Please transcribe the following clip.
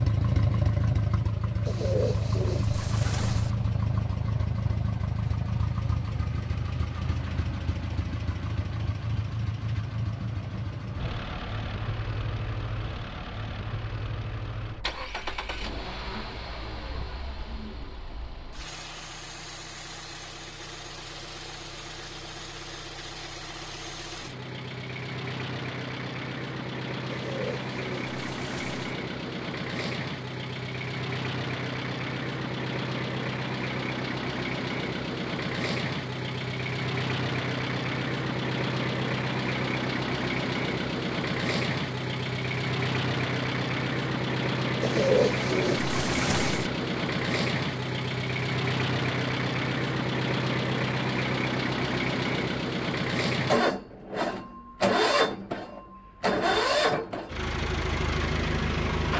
(no speech)